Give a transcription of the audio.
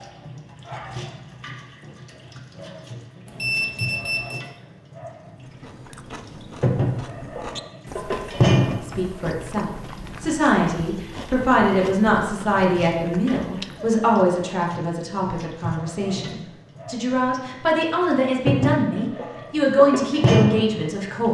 Speak for itself. Society, provided it was not society at the mill, was always attractive as a topic of conversation. To Gerard, by the honor that has been done me, you are going to keep your engagement, of course.